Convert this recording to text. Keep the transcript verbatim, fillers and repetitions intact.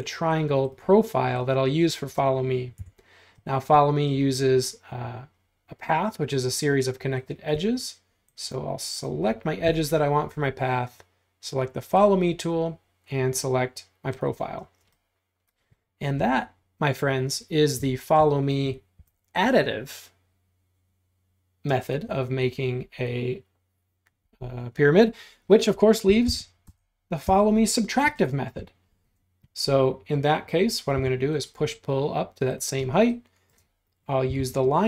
the triangle profile that I'll use for Follow Me. Now Follow Me uses uh, a path, which is a series of connected edges. So I'll select my edges that I want for my path, select the Follow Me tool, and select my profile. And that, my friends, is the Follow Me additive method of making a uh, pyramid, which of course leaves the Follow Me subtractive method. So in that case, what I'm going to do is push pull up to that same height. I'll use the line